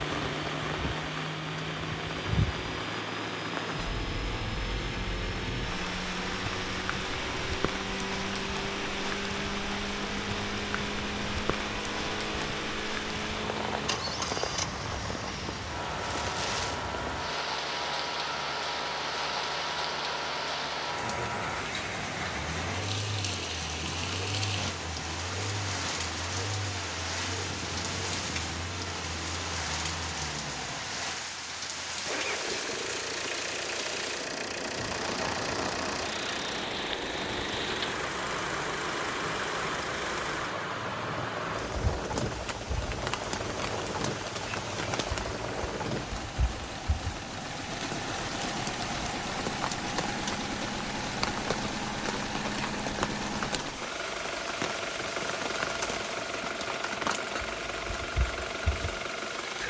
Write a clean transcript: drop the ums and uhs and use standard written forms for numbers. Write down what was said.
(no speech)